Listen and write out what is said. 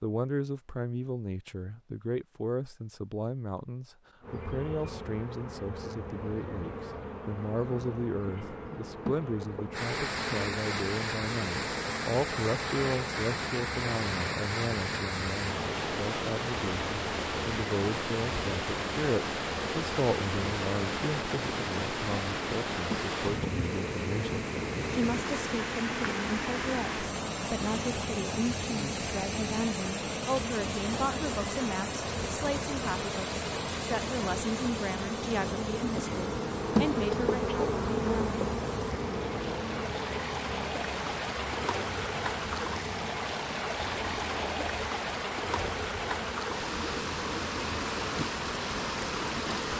The wonders of primeval nature, the great forests and sublime mountains, the perennial streams and sources of the great lakes, the marvels of the earth, the splendors of the tropic sky by day and by night, all terrestrial and celestial phenomena are vanished in the moment of self-abnegation and devoted philanthropic spirit. This fault within a large implicitly upon the culture and proportion of information. He must escape from pity and pull her up, but not his pity unchained to drag her down again. Old Hurricane bought her books and maps, slates and copybooks, set her lessons in grammar, geography, and history, and made her write properly and often.